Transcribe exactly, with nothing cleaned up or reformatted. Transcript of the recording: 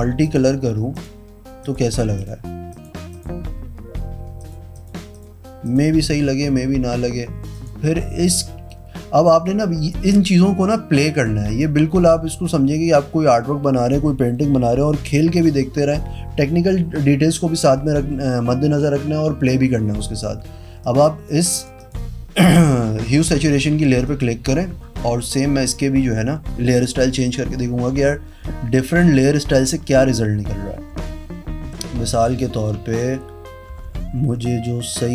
Multi colour करूं तो कैसा लग रहा है, मे भी सही लगे मे भी ना लगे। फिर इस अब आपने ना इन चीज़ों को ना प्ले करना है। ये बिल्कुल आप इसको समझिए कि आप कोई आर्ट वर्क बना रहे हैं, कोई पेंटिंग बना रहे हैं और खेल के भी देखते रहें। टेक्निकल डिटेल्स को भी साथ में रख मद्देनज़र रखना है और प्ले भी करना है उसके साथ। अब आप इस ह्यू सैचुरेशन की लेयर पे क्लिक करें और सेम मैं इसके भी जो है ना लेयर स्टाइल चेंज करके देखूंगा कि यार डिफरेंट लेयर स्टाइल से क्या रिज़ल्ट निकल रहा है। मिसाल के तौर पे मुझे जो सही